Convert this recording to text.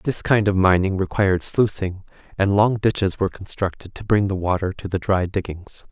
This kind of mining required sluicing, and long ditches were constructed to bring the water to the dry diggings.